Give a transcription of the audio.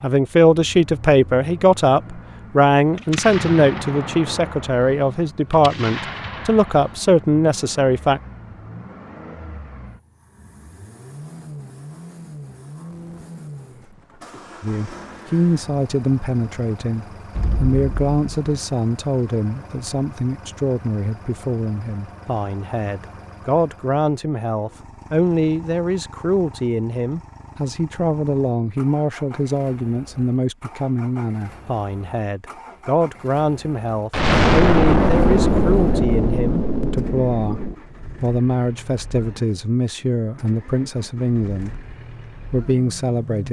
Having filled a sheet of paper, he got up, rang, and sent a note to the Chief Secretary of his department to look up certain necessary facts. Keen-sighted and penetrating, a mere glance at his son told him that something extraordinary had befallen him. Fine head. God grant him health. Only there is cruelty in him. As he travelled along, he marshalled his arguments in the most becoming manner. Fine head. God grant him health. Only there is cruelty in him. To Blois, while the marriage festivities of Monsieur and the Princess of England were being celebrated